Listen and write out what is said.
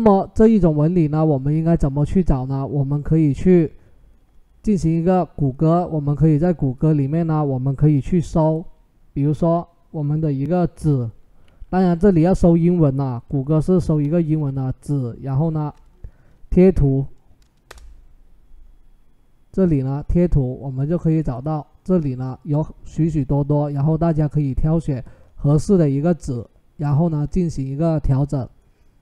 那么这一种纹理呢，我们应该怎么去找呢？我们可以去进行一个谷歌，我们可以在谷歌里面呢，我们可以去搜，比如说我们的一个纸，当然这里要搜英文啊，谷歌是搜一个英文的纸，然后呢贴图，这里呢贴图我们就可以找到，这里呢有许许多多，然后大家可以挑选合适的一个纸，然后呢进行一个调整。